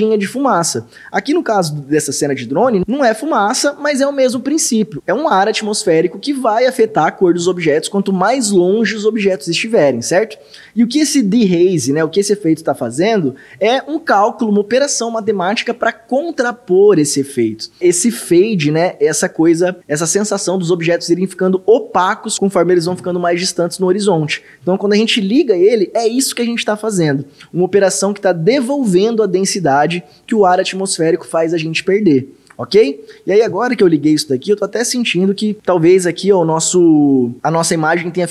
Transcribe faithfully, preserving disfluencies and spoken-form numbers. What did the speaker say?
de fumaça. Aqui no caso dessa cena de drone, não é fumaça, mas é o mesmo princípio. É um ar atmosférico que vai afetar a cor dos objetos quanto mais longe os objetos estiverem, certo? E o que esse dehaze, né, o que esse efeito está fazendo é um cálculo, uma operação matemática para contrapor esse efeito. Esse fade, né, essa coisa, essa sensação dos objetos irem ficando opacos conforme eles vão ficando mais distantes no horizonte. Então, quando a gente liga ele, é isso que a gente está fazendo. Uma operação que está devolvendo a densidade que o ar atmosférico faz a gente perder, ok? E aí agora que eu liguei isso daqui, eu tô até sentindo que talvez aqui ó, o nosso, a nossa imagem tenha